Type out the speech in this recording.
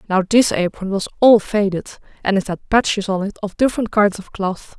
Now this apron was all faded, and it had patches on it of different kinds of cloth.